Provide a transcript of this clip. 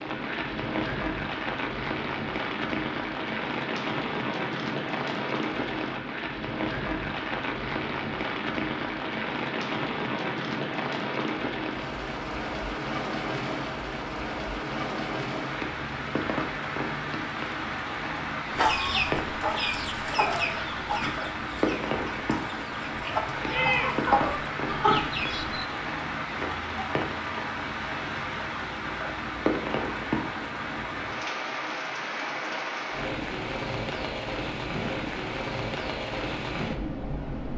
(no speech)